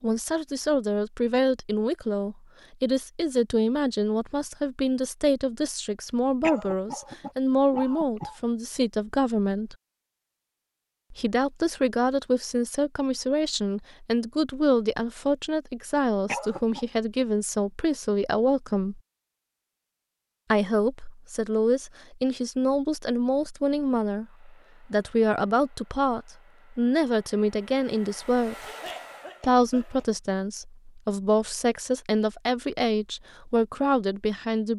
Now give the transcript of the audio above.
When such disorders prevailed in Wicklow, it is easy to imagine what must have been the state of districts more barbarous and more remote from the seat of government. He doubtless regarded with sincere commiseration and goodwill the unfortunate exiles to whom he had given so princely a welcome. "I hope," said Louis, in his noblest and most winning manner, "that we are about to part, never to meet again in this world." 1,000 Protestants, of both sexes and of every age, were crowded behind the